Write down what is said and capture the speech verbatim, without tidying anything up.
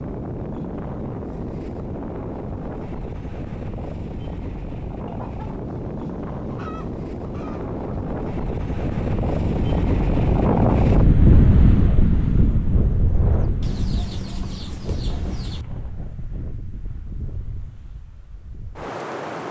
Mhm.